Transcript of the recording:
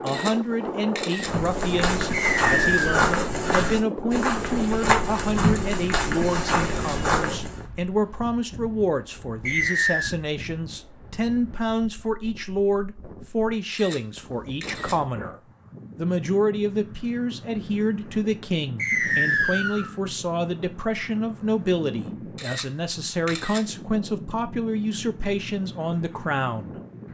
108 ruffians, as he learned, had been appointed to murder 108 lords and commoners, and were promised rewards for these assassinations, £10 for each lord, 40s. For each commoner. The majority of the peers adhered to the king, and plainly foresaw the depression of nobility, as a necessary consequence of popular usurpations on the crown.